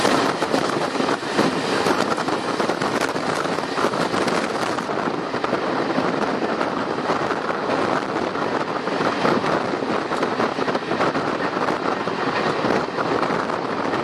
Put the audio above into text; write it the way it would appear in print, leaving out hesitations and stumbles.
(no speech)